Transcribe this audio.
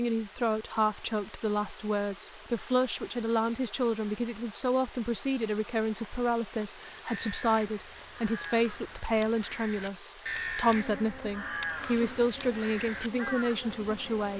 in his throat half-choked the last words. The flush which had alarmed his children because it had so often preceded a recurrence of paralysis had subsided, and his face looked pale and tremulous. Tom said nothing. He was still struggling against his inclination to rush away,